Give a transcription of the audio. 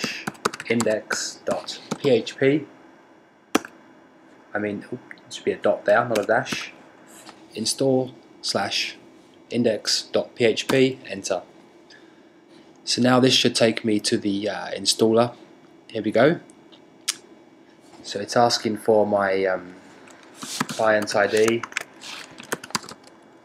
index.php. I mean, it should be a dot there, not a dash. Install/index.php, enter. So now this should take me to the installer. Here we go. So it's asking for my client ID.